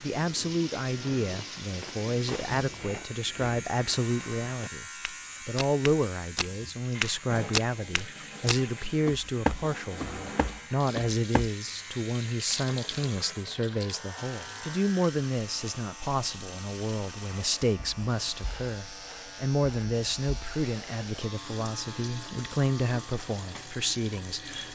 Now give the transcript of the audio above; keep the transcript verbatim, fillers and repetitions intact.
The absolute idea, therefore, is adequate to describe absolute reality, but all lower ideas only describe reality as it appears to a partial one, not as it is to one who simultaneously surveys the whole. To do more than this is not possible in a world where mistakes must occur, and more than this no prudent advocate of philosophy would claim to have performed proceedings